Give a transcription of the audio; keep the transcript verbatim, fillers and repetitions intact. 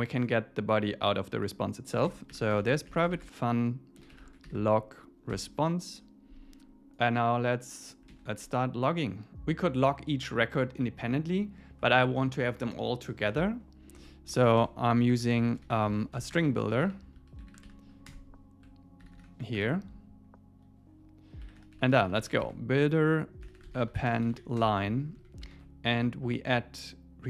we can get the body out of the response itself. So there's private fun log response. And now let's let's start logging. We could log each record independently, but I want to have them all together. So I'm using um, a string builder here. And then let's go builder append line, and we add